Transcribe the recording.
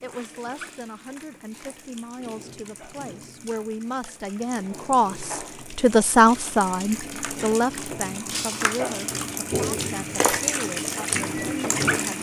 It was less than 150 miles to the place where we must again cross to the south side, the left bank of the river, across that the period of the wind had